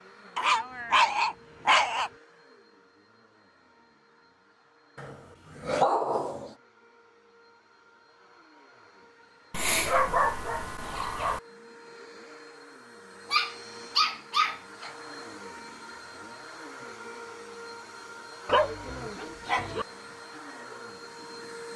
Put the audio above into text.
(no speech)